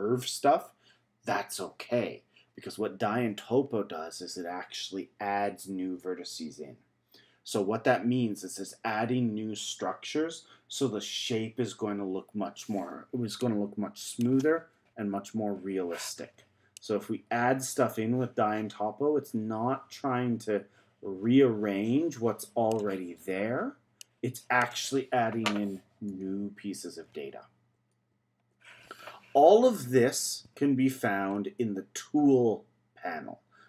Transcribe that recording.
curve stuff, that's okay. Because what Die and Topo does is it actually adds new vertices in. So what that means is it's adding new structures, so the shape is going to look much smoother and much more realistic. So if we add stuff in with Die and Topo, it's not trying to rearrange what's already there. It's actually adding in new pieces of data. All of this can be found in the tool panel.